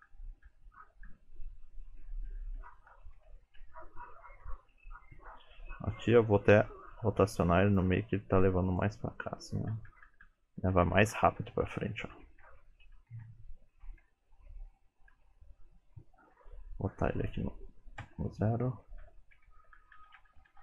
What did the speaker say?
Aqui eu vou até rotacionar ele no meio, que ele tá levando mais pra cá, assim, ó. Leva mais rápido pra frente, ó. Botar ele aqui no 0.